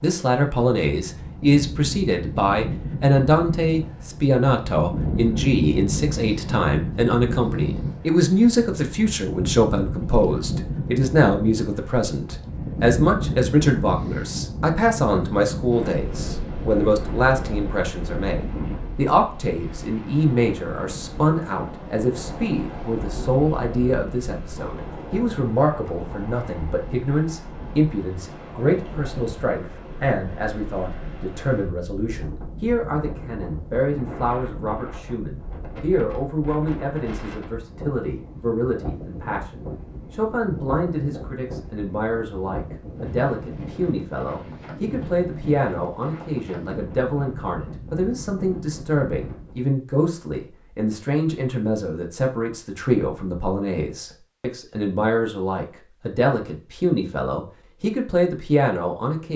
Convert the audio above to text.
This latter Polonaise is preceded by an Andante spianato in G in 6/8 time and unaccompanied. It was music of the future when Chopin composed. It is now music of the present, as much as Richard Wagner's. I pass on to my school days, when the most lasting impressions are made. The octaves in E major are spun out as if speed were the sole idea of this episode. He was remarkable for nothing but ignorance, impudence, great personal strife, and, as we thought, determined resolution. Here are the canon buried in flowers of Robert Schumann. Here, overwhelming evidences of versatility, virility, and passion. Chopin blinded his critics and admirers alike. A delicate, puny fellow. He could play the piano on occasion like a devil incarnate, but there is something disturbing, even ghostly, in the strange intermezzo that separates the trio from the Polonaise. Critics and admirers alike. A delicate, puny fellow. He could play the piano on occasion